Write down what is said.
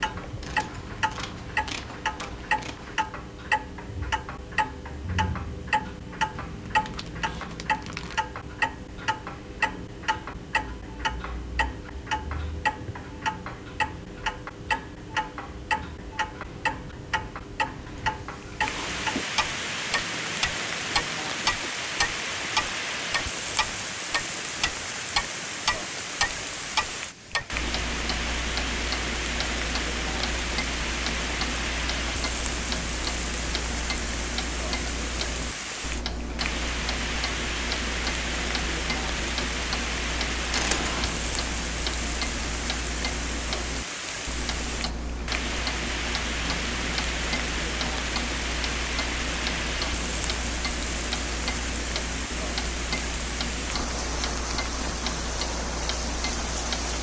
(no speech)